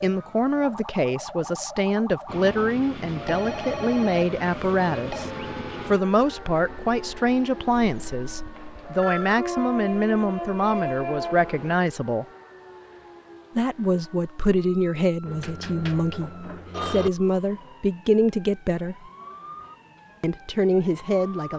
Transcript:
In the corner of the case was a stand of glittering and delicately made apparatus, for the most part quite strange appliances, though a maximum and minimum thermometer was recognizable. "That was what put it in your head, was it, you monkey?" said his mother, beginning to get better, and turning his head like a